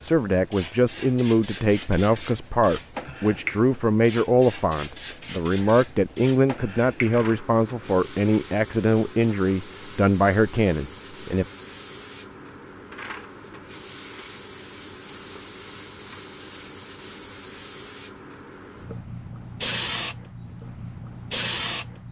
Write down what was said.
Servadac was just in the mood to take Panofka's part, which drew from Major Oliphant. The remark that England could not be held responsible for any accidental injury done by her cannon, and if